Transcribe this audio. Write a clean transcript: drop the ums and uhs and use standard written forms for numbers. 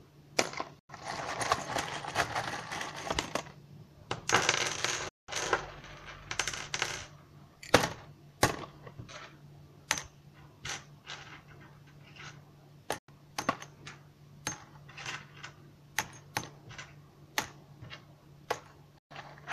(no speech)